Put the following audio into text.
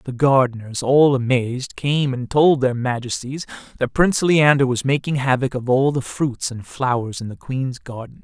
The gardeners, all amazed, came and told their majesties that Prince Leander was making havoc of all the fruits and flowers in the queen's garden.